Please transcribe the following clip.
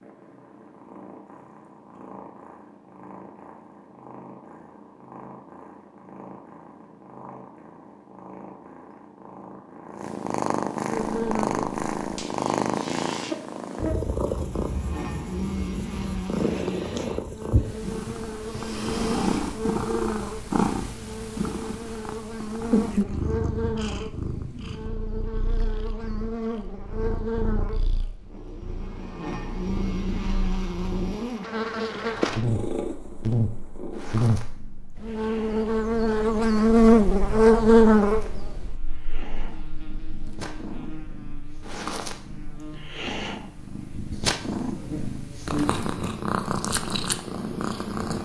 (no speech)